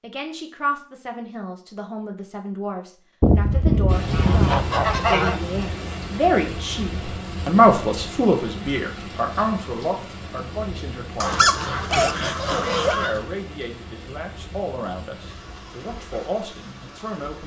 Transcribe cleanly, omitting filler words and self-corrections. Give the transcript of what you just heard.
Again she crossed the 7 hills to the home of the 7 dwarfs, who knocked at the door and they let her in. Very cheap. My mouth was full of his beer. Our arms were locked, our bodies intertwined. The air radiated his laps all around us. The watchful Austin had thrown open